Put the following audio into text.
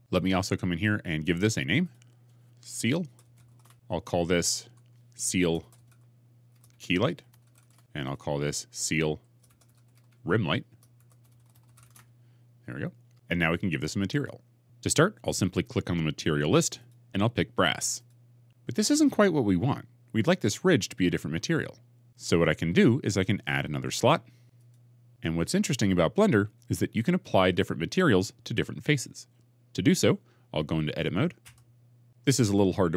Let me also come in here and give this a name, seal. I'll call this seal key light, and I'll call this seal rim light. There we go. And now we can give this a material. To start, I'll simply click on the material list and I'll pick brass. But this isn't quite what we want. We'd like this ridge to be a different material. So what I can do is I can add another slot. And what's interesting about Blender is that you can apply different materials to different faces. To do so, I'll go into edit mode. This is a little hard